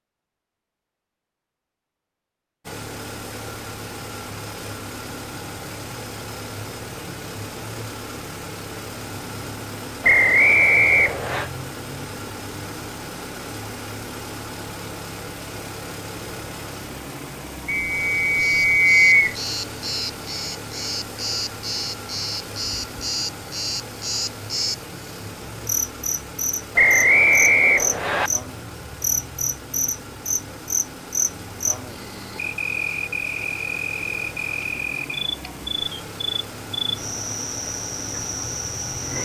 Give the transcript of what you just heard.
(no speech)